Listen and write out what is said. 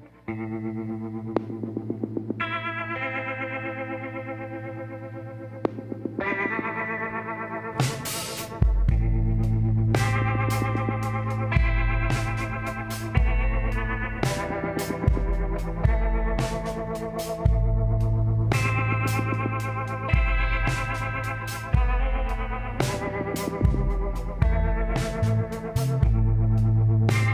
(no speech)